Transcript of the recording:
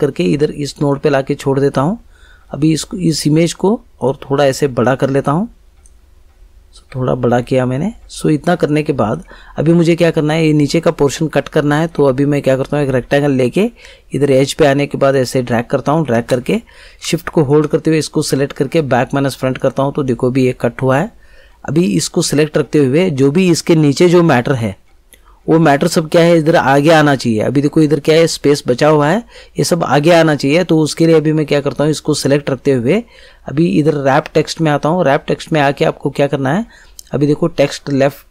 करके इधर इस नोड पे लाके छोड़ देता हूँ। अभी इस इमेज को और थोड़ा ऐसे बड़ा कर लेता हूँ। थोड़ा बड़ा किया मैंने। इतना करने के बाद अभी मुझे क्या करना है, ये नीचे का पोर्शन कट करना है। तो अभी मैं क्या करता हूँ, एक रेक्टेंगल लेके इधर एज पे आने के बाद ऐसे ड्रैग करता हूँ। ड्रैग करके शिफ्ट को होल्ड करते हुए इसको सिलेक्ट करके बैक माइनस फ्रंट करता हूँ। तो देखो भी ये कट हुआ है। अभी इसको सिलेक्ट रखते हुए जो भी इसके नीचे जो मैटर है वो मैटर सब क्या है, इधर आगे आना चाहिए। अभी देखो इधर क्या है, स्पेस बचा हुआ है, ये सब आगे आना चाहिए। तो उसके लिए अभी मैं क्या करता हूँ, इसको सिलेक्ट रखते हुए अभी इधर रैप टेक्स्ट में आता हूँ। रैप टेक्स्ट में आके आपको क्या करना है, अभी देखो टेक्स्ट लेफ्ट